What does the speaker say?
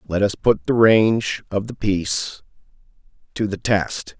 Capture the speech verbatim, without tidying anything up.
Let us put the range of the piece to the test.